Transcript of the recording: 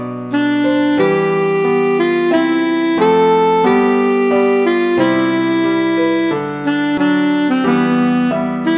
(no speech)